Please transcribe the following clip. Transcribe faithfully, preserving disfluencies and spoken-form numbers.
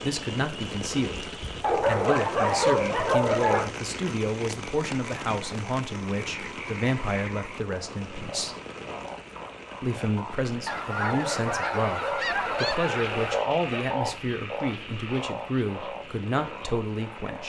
This could not be concealed, and Lilith and the servant became aware that the studio was the portion of the house in haunting which the vampire left the rest in peace. From the presence of a new sense of love, the pleasure of which all the atmosphere of grief into which it grew could not totally quench.